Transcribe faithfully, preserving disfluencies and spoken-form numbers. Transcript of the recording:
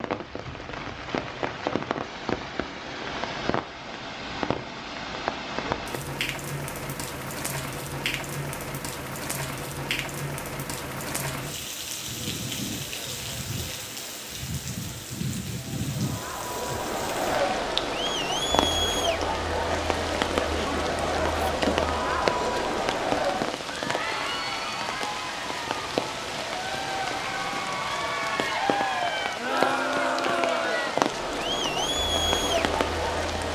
(no speech)